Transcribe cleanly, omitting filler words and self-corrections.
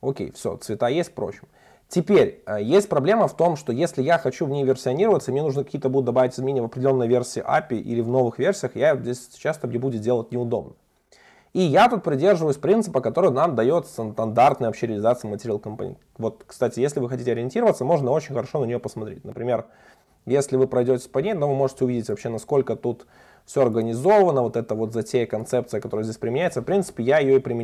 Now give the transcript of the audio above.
Окей, все, цвета есть, прочим. Теперь, есть проблема в том, что если я хочу в ней версионироваться, мне нужно какие-то будут добавить изменения в определенной версии API или в новых версиях, я здесь часто мне будет делать неудобно. И я тут придерживаюсь принципа, который нам дает стандартная вообще реализация Material Component. Вот, кстати, если вы хотите ориентироваться, можно очень хорошо на нее посмотреть. Например, если вы пройдете по ней, то вы можете увидеть вообще, насколько тут все организовано, вот эта вот затея, концепция, которая здесь применяется. В принципе, я ее и применяю.